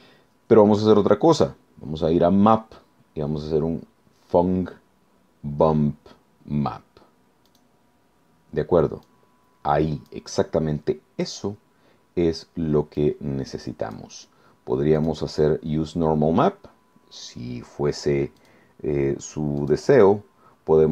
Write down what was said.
Pero vamos a hacer otra cosa. Vamos a ir a Map y vamos a hacer un Func Bump Map. De acuerdo. Ahí, exactamente eso es lo que necesitamos. Podríamos hacer Use Normal Map. Si fuese su deseo, podemos